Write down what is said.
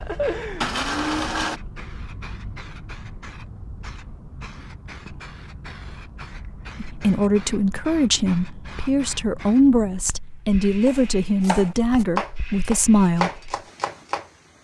In order to encourage him, pierced her own breast and delivered to him the dagger with a smile.